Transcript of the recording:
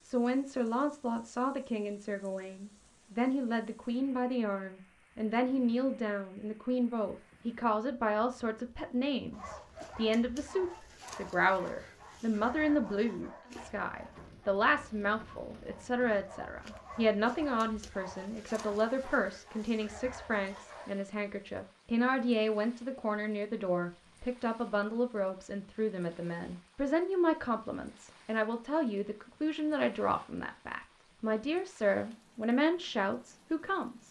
So when Sir Launcelot saw the king and Sir Gawaine, then he led the queen by the arm, and then he kneeled down, and the queen both. He called it by all sorts of pet names: the end of the soup, the growler, the mother in the blue sky, the last mouthful, etc., etc. He had nothing on his person except a leather purse containing 6 francs and his handkerchief. Thénardier went to the corner near the door, picked up a bundle of ropes, and threw them at the men. "Present you my compliments, and I will tell you the conclusion that I draw from that fact. My dear sir, when a man shouts, who comes?